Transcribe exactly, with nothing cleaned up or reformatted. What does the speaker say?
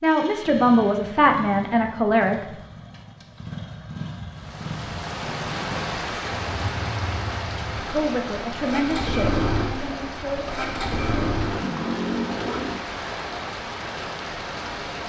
Now, Mister Bumble was a fat man and a choleric. Oh, Rickard, a tremendous shake, and then he slowly stopped.